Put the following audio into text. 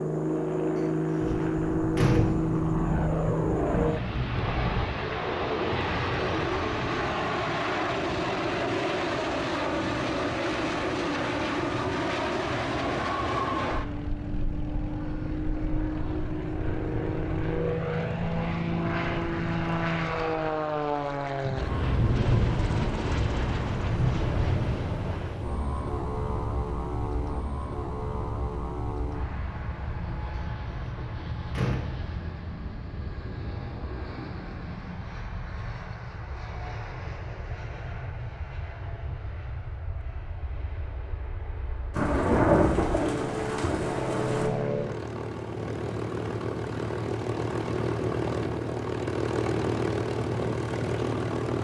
(no speech)